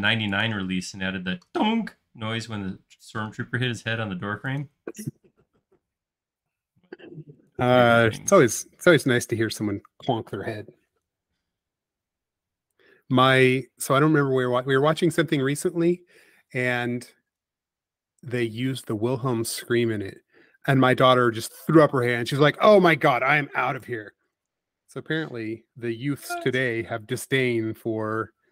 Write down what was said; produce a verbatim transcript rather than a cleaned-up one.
ninety-nine release and added the donk noise when the stormtrooper hit his head on the door frame. Uh, it's always it's always nice to hear someone clonk their head. My so I don't remember we were we were watching something recently, and they used the Wilhelm scream in it, and my daughter just threw up her hand. She's like, "Oh my god, I am out of here!" So apparently, the youths today have disdain for